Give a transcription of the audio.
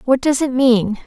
What does it mean?